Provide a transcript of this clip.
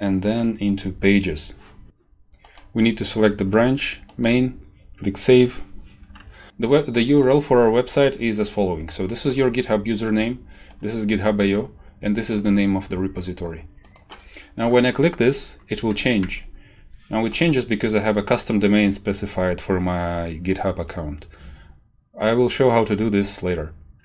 and then into Pages. We need to select the branch main, click Save. The URL for our website is as following. So this is your GitHub username, this is GitHub.io, and this is the name of the repository. Now when I click this, it will change. Now it changes because I have a custom domain specified for my GitHub account. I will show how to do this later.